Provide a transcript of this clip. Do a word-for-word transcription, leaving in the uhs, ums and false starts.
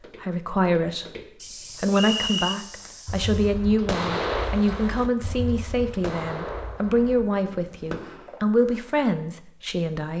I require it. And when I come back, I shall be a new woman, and you can come and see me safely then, and bring your wife with you, and we'll be friends, she and I.